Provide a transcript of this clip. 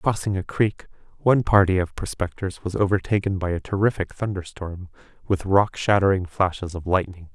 Crossing a creek, one party of prospectors was overtaken by a terrific thunderstorm, with rock-shattering flashes of lightning.